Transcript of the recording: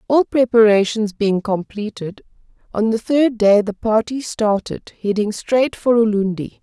All preparations being completed, on the third day the party started, heading straight for Ulundi.